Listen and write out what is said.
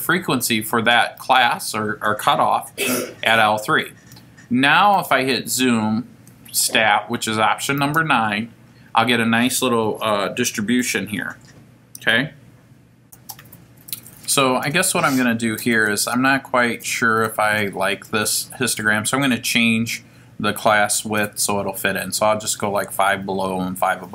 frequency for that class or cutoff at L3. Now if I hit zoom stat, which is option number 9, I'll get a nice little distribution here. Okay. So I guess what I'm going to do here is I'm not quite sure if I like this histogram, so I'm going to change the class width so it'll fit in. So I'll just go like 5 below and 5 above.